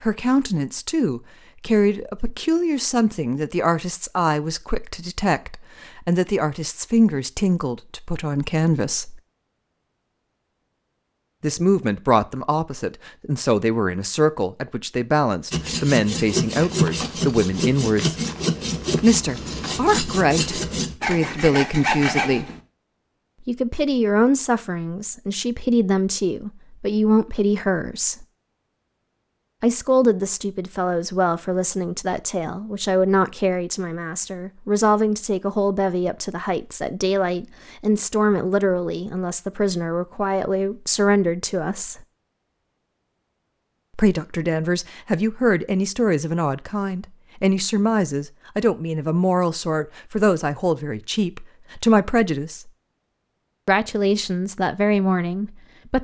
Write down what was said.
Her countenance, too, carried a peculiar something that the artist's eye was quick to detect, and that the artist's fingers tingled to put on canvas. This movement brought them opposite, and so they were in a circle, at which they balanced, the men facing outwards, the women inwards. "Mr. Arkwright," breathed Billy confusedly. You could pity your own sufferings, and she pitied them too, but you won't pity hers. I scolded the stupid fellows well for listening to that tale, which I would not carry to my master, resolving to take a whole bevy up to the heights at daylight and storm it literally unless the prisoner were quietly surrendered to us. "Pray, Dr. Danvers, have you heard any stories of an odd kind? Any surmises? I don't mean of a moral sort, for those I hold very cheap, to my prejudice." Congratulations that very morning.